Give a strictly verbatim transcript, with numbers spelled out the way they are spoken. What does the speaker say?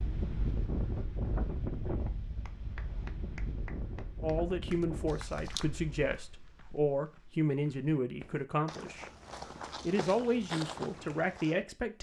All that human foresight could suggest, or human ingenuity could accomplish. It is always useful to rack the expectations